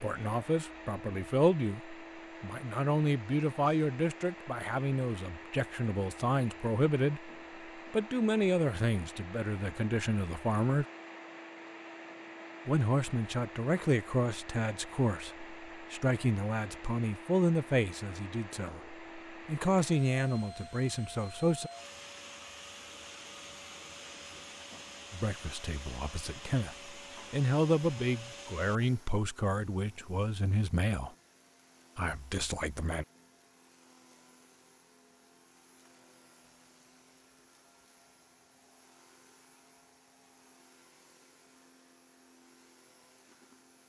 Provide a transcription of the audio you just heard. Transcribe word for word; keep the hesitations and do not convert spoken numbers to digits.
important office properly filled, you might not only beautify your district by having those objectionable signs prohibited, but do many other things to better the condition of the farmer. One horseman shot directly across Tad's course, striking the lad's pony full in the face as he did so, and causing the animal to brace himself so so. The breakfast table opposite Kenneth, and held up a big, glaring postcard which was in his mail. I disliked the man.